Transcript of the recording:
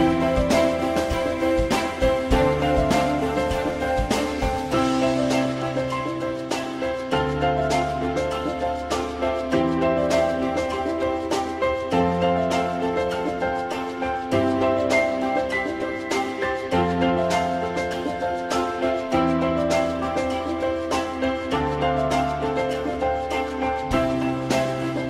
(no speech)